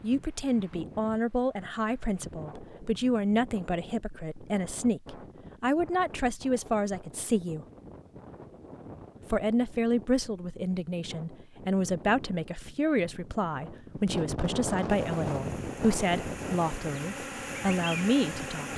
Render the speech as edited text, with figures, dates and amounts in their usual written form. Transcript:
You pretend to be honorable and high-principled, but you are nothing but a hypocrite and a sneak. I would not trust you as far as I could see you." For Edna fairly bristled with indignation, and was about to make a furious reply when she was pushed aside by Eleanor, who said, loftily, "Allow me to talk